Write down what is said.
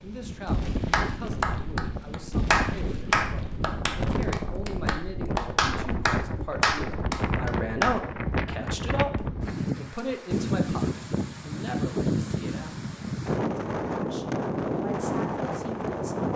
In this travel, because of my wound, I was somewhat ill during the road. I carried only my knitting needle and 2 pairs of parched needles. I ran out, catched it up, and put it into my pocket, and never let me see it after. Ouch! My sack feels so good inside.